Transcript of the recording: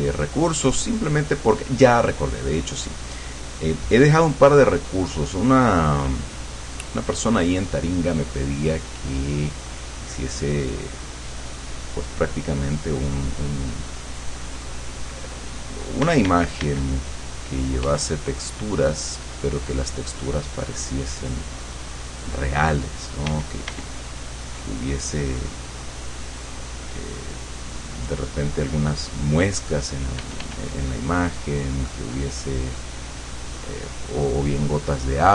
recursos, simplemente porque ya recordé, de hecho sí. He dejado un par de recursos. Una persona ahí en Taringa me pedía que hiciese pues prácticamente una imagen que llevase texturas, pero que las texturas pareciesen reales, ¿no? Que hubiese de repente algunas muescas en la imagen, que hubiese o bien gotas de agua